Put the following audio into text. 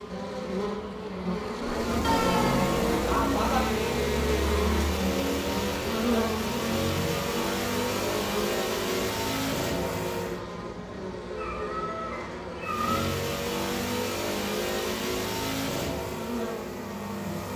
(no speech)